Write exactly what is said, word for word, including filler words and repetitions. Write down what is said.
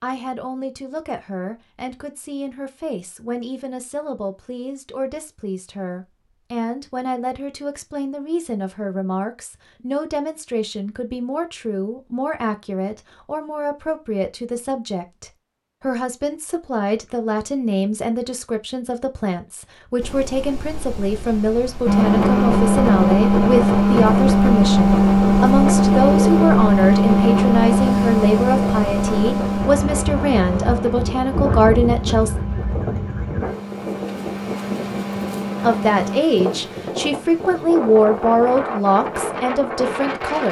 I had only to look at her and could see in her face when even a syllable pleased or displeased her. And when I led her to explain the reason of her remarks, no demonstration could be more true, more accurate, or more appropriate to the subject. Her husband supplied the Latin names and the descriptions of the plants, which were taken principally from Miller's Botanicum Officinale, with the author's permission. Amongst those who were honored in patronizing her labor of piety was Mister Rand of the Botanical Garden at Chelsea. Of that age, she frequently wore borrowed locks and of different colors.